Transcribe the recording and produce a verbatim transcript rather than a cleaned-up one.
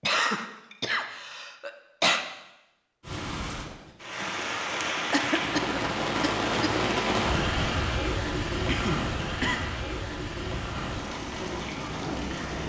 (no speech)